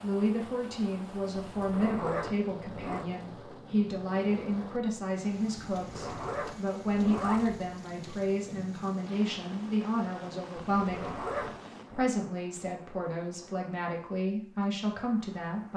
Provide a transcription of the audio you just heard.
Louis XIV was a formidable table companion. He delighted in criticizing his cooks, but when he honored them by praise and commendation, the honor was overwhelming. "Presently," said Porthos phlegmatically, "I shall come to that